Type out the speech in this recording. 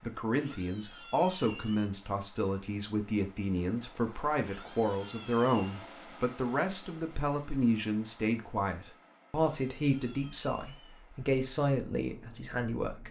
The Corinthians also commenced hostilities with the Athenians for private quarrels of their own, but the rest of the Peloponnesians stayed quiet. The departed heaved a deep sigh, and gazed silently at his handiwork.